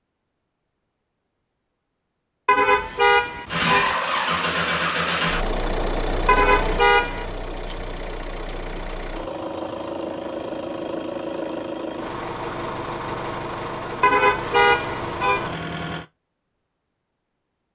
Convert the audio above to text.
(no speech)